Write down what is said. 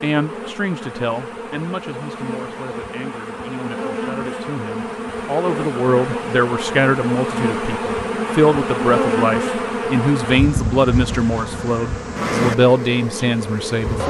And, strange to tell, and much as Mr. Morris would have been angered if anyone had shouted it to him, all over the world there were scattered a multitude of people, filled with the breath of life, in whose veins the blood of Mr. Morris flowed, as La Belle Dame Sans Mercy before